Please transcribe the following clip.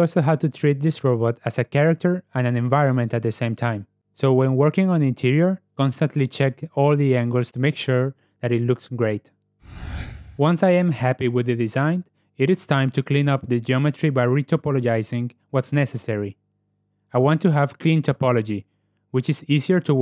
Also how to treat this robot as a character and an environment at the same time. So when working on the interior, constantly check all the angles to make sure that it looks great. Once I am happy with the design, it is time to clean up the geometry by retopologizing what's necessary. I want to have clean topology, which is easier to work